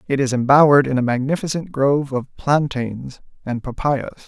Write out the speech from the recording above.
It is embowered in a magnificent grove of plantains and papayas.